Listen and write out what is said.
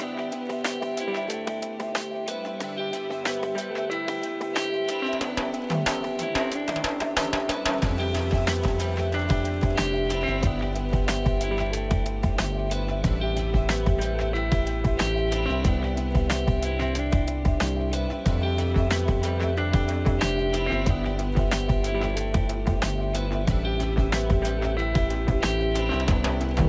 (no speech)